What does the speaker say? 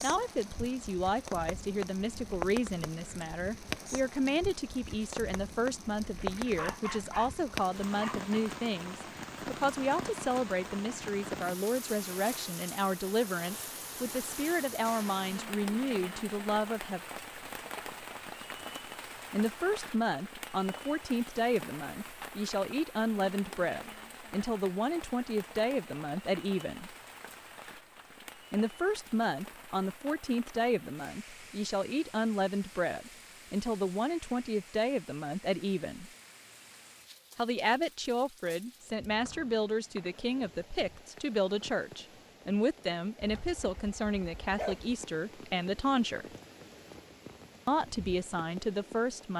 Now if it please you likewise to hear the mystical reason in this matter, we are commanded to keep Easter in the first month of the year, which is also called the month of new things, because we ought to celebrate the mysteries of our Lord's resurrection and our deliverance with the spirit of our minds renewed to the love of heaven. In the first month, on the 14th day of the month, ye shall eat unleavened bread, until the 21st day of the month at even. In the first month, on the 14th day of the month, ye shall eat unleavened bread, until the 21st day of the month at even. How the abbot Ceolfrid sent master builders to the king of the Picts to build a church, and with them an epistle concerning the Catholic Easter and the tonsure, ought to be assigned to the first month